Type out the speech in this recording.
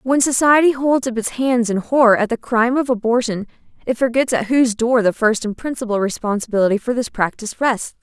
When society holds up its hands in horror at the crime of abortion, it forgets at whose door the first and principal responsibility for this practice rests.